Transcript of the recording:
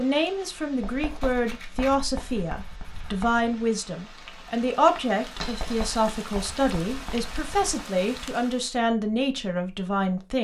The name is from the Greek word theosophia, divine wisdom, and the object of theosophical study is professedly to understand the nature of divine things.